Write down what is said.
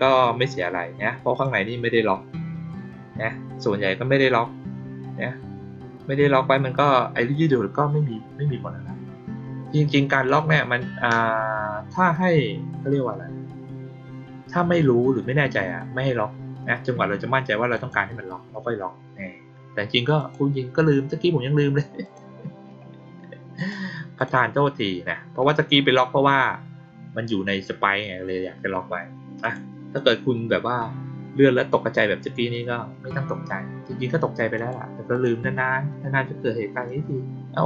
ก็ไม่เสียอะไรนะเพราะข้างในนี่ไม่ได้ล็อกนะส่วนใหญ่ก็ไม่ได้ล็อกนะไม่ได้ล็อกไว้มันก็ไอ้ยืดดูดก็ไม่มีผลอะไรจริงๆการล็อกเนี่ยมันถ้าให้เขาเรียกว่าอะไรถ้าไม่รู้หรือไม่แน่ใจไม่ให้ล็อกนะจนกว่าเราจะมั่นใจว่าเราต้องการให้มันล็อกเราค่อยล็อกแต่จริงก็คุณยิงก็ลืมตะกี้ผมยังลืมเลยประธานโทษทีนะเพราะว่าตะกี้ไปล็อกเพราะว่ามันอยู่ในสไปค์ไงเลยอยากจะล็อกไว้ถ้าเกิดคุณแบบว่าเลื่อนแล้วตกใจแบบตะกี้นี้ก็ไม่ต้องตกใจจริงๆก็ตกใจไปแล้วล่ะแต่ก็ลืมนานๆจะเกิดเหตุการณ์นี้ที